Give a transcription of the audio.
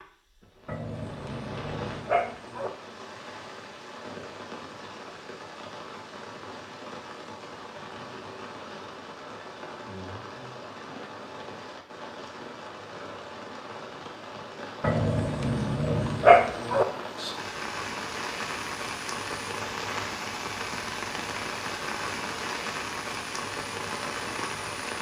(no speech)